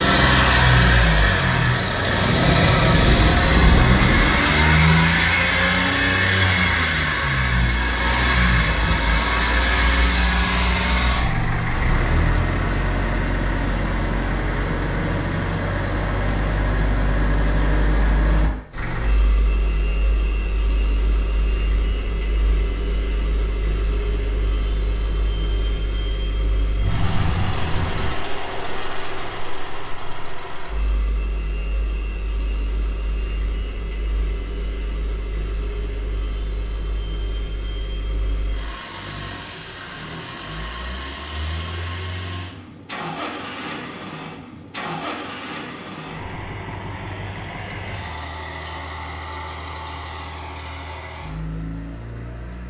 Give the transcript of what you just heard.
(no speech)